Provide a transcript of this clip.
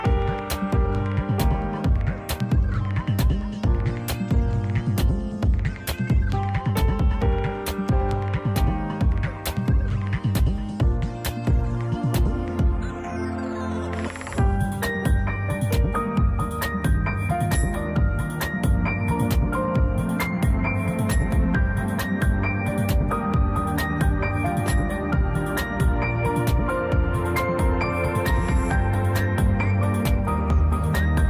(no speech)